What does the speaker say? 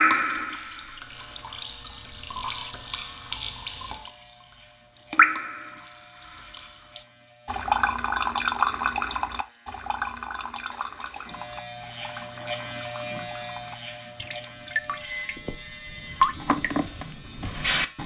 (no speech)